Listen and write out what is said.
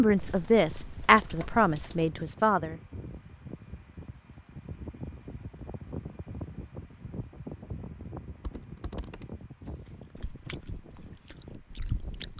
remembrance of this, after the promise made to his father.